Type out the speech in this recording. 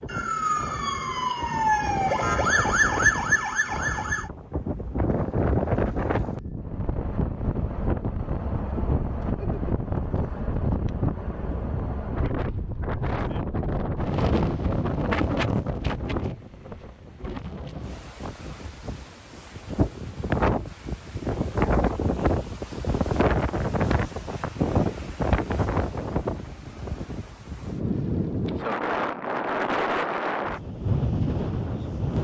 So